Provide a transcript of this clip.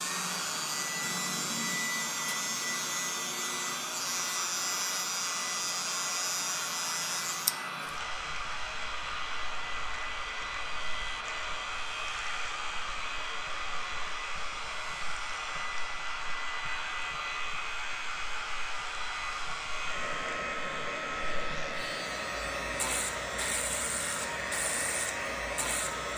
(no speech)